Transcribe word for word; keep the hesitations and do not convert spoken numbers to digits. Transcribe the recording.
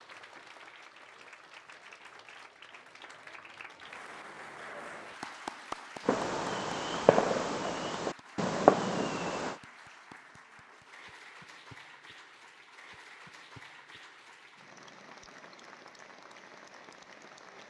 (no speech)